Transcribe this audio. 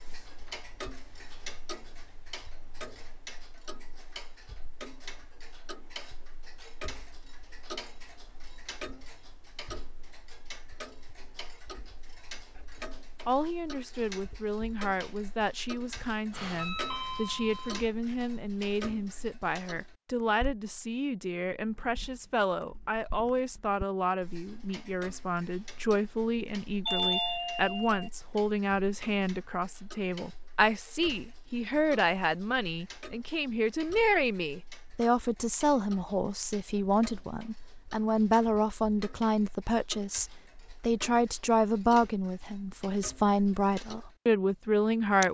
All he understood with thrilling heart was that she was kind to him, that she had forgiven him and made him sit by her. "Delighted to see you, dear, and precious fellow. I always thought a lot of you," Mitya responded, joyfully and eagerly, at once holding out his hand across the table. "I see! He heard I had money, and came here to marry me!" They offered to sell him a horse if he wanted one, and when Bellerophon declined the purchase, they tried to drive a bargain with him for his fine bridle. With thrilling heart